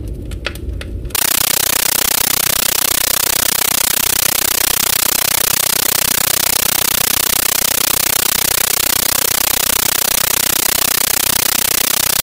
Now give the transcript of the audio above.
(no speech)